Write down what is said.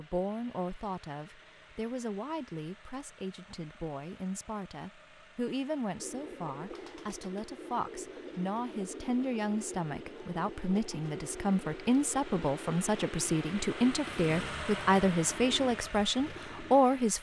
born or thought of, there was a widely press-agented boy in Sparta who even went so far as to let a fox gnaw his tender young stomach without permitting the discomfort inseparable from such a proceeding to interfere with either his facial expression or his